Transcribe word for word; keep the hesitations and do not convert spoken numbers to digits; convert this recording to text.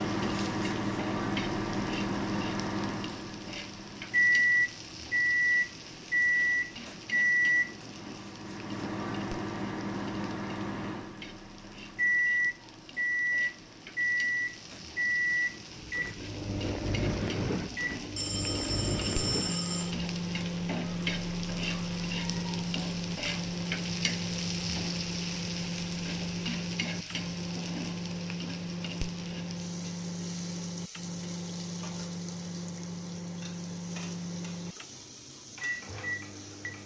(no speech)